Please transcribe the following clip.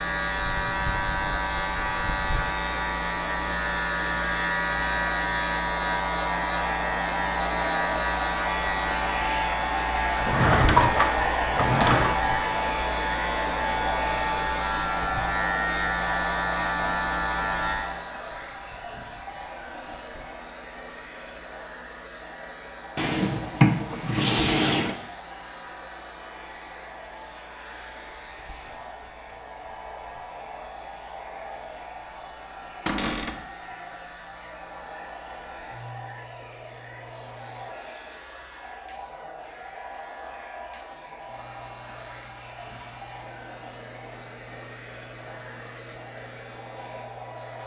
(no speech)